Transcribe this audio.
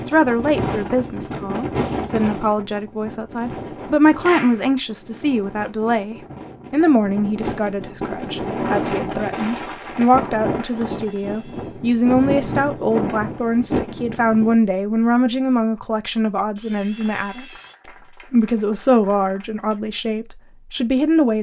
"It's rather late for a business call," said an apologetic voice outside, "but my client was anxious to see you without delay." In the morning he discarded his crutch, as he had threatened, and walked out to the studio, using only a stout old blackthorn stick he had found one day when rummaging among a collection of odds and ends in the attic, and because it was so large and oddly shaped, should be hidden away